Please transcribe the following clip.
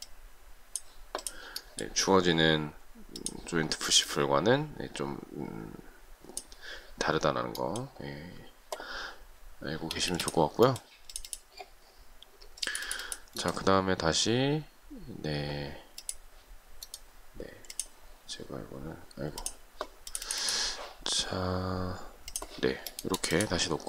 네, 주어지는 조인트 푸시 풀과는 네, 좀 다르다는 거 네, 알고 계시면 좋을 것 같고요. 자, 그 다음에 다시 네, 제가 이거는 자, 네, 이렇게 다시 놓고